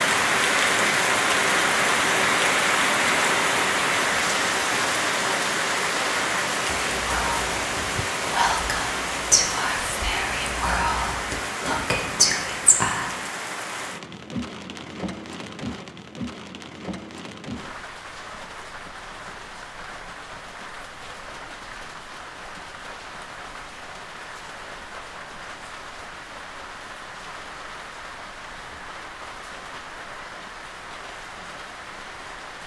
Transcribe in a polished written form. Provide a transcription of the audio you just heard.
(no speech)